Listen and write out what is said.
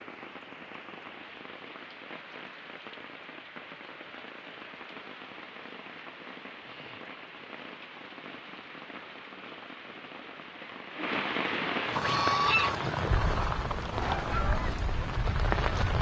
(no speech)